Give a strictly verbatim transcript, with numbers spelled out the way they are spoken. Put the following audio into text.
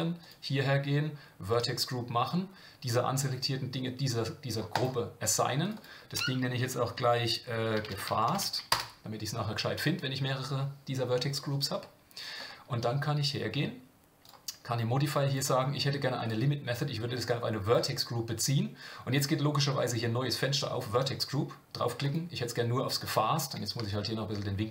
hierher gehen, Vertex Group machen, diese anselektierten Dinge dieser, dieser Gruppe assignen. Das Ding nenne ich jetzt auch gleich äh, gefasst, damit ich es nachher gescheit finde, wenn ich mehrere dieser Vertex Groups habe. Und dann kann ich hergehen, kann im Modifier hier sagen, ich hätte gerne eine Limit Method, ich würde das gerne auf eine Vertex Group beziehen. Und jetzt geht logischerweise hier ein neues Fenster auf, Vertex Group, draufklicken. Ich hätte es gerne nur aufs gefasst, und jetzt muss ich halt hier noch ein bisschen den Winkel